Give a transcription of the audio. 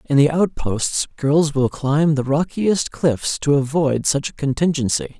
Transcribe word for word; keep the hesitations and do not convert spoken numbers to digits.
In the outposts, girls will climb the rockiest cliffs to avoid such a contingency.